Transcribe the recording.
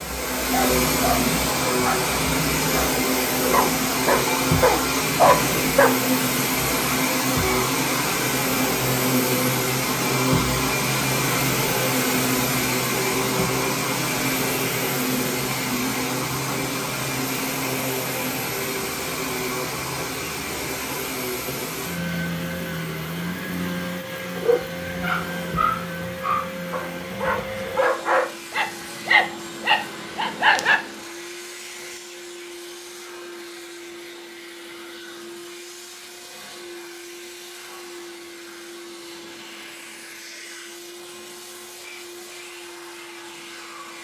(no speech)